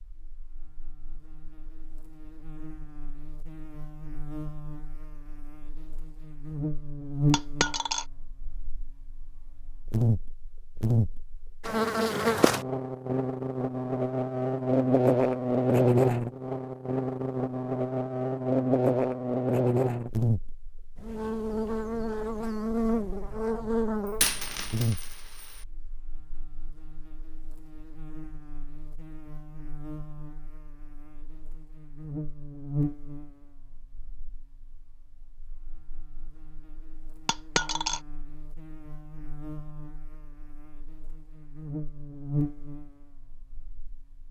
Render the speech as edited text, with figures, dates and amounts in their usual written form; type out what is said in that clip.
(no speech)